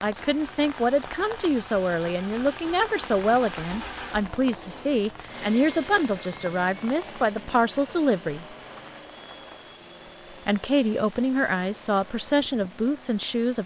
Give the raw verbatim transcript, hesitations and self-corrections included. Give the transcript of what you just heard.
I couldn't think what had come to you so early, and you're looking ever so well again, I'm pleased to see. And here's a bundle just arrived, miss, by the parcel's delivery. And Katy, opening her eyes, saw a procession of boots and shoes of